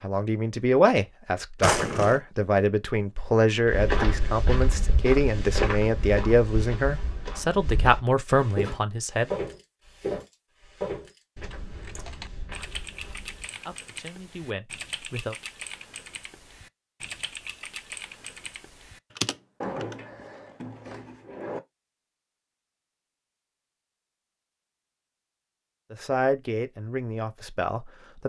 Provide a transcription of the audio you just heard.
How long do you mean to be away? Asked Dr. Carr, divided between pleasure at these compliments to Katie and dismay at the idea of losing her. Settled the cap more firmly upon his head. Up the chimney he went, with a... the side gate and ring the office bell.